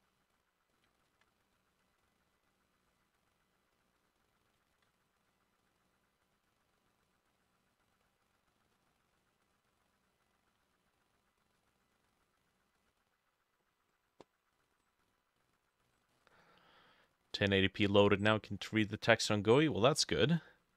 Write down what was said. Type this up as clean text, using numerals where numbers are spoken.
.1080p loaded now. Can read the text on GUI. Well, that's good.